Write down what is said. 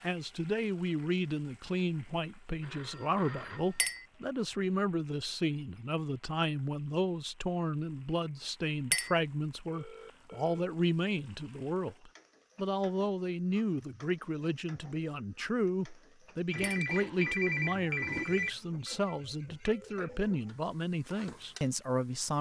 As today we read in the clean white pages of our Bible, let us remember this scene of the time when those torn and blood-stained fragments were all that remained to the world. But although they knew the Greek religion to be untrue, they began greatly to admire the Greeks themselves and to take their opinion about many things. Hence, our